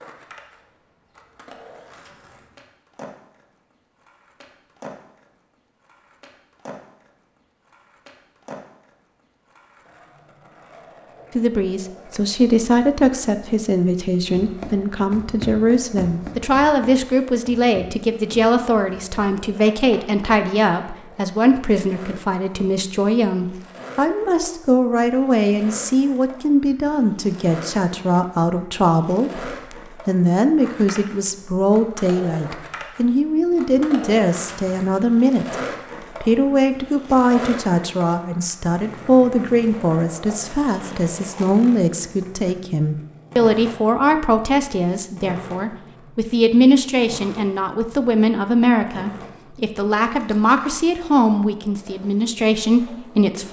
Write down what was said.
to the breeze, so she decided to accept his invitation and come to Jerusalem. The trial of this group was delayed to give the jail authorities time to vacate and tidy up, as one prisoner confided to Miss Joy Young. I must go right away and see what can be done to get Chatra out of trouble. And then, because it was broad daylight, and he really didn't dare stay another minute, Peter waved goodbye to Chatra and started for the green forest as fast as his long legs could take him. The ability for our protest is, therefore, with the administration and not with the women of America. If the lack of democracy at home weakens the administration in its